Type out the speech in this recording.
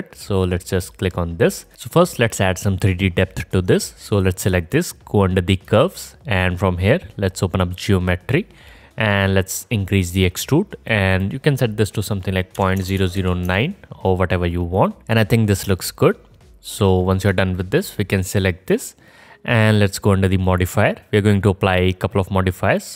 So let's just click on this. So first let's add some 3D depth to this. So let's select this, go under the curves, and from here let's open up geometry and let's increase the extrude, and you can set this to something like 0.009 or whatever you want, and I think this looks good. So once you're done with this, we can select this and let's go under the modifier. We're going to apply a couple of modifiers.